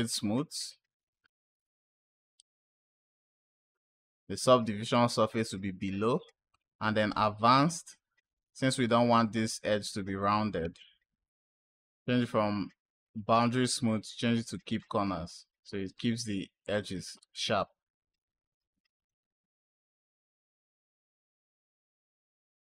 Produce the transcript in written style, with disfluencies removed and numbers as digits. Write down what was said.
smooth. The subdivision surface will be below, and then advanced, since we don't want this edge to be rounded, change it from boundary smooth, change it to keep corners, so it keeps the edges sharp.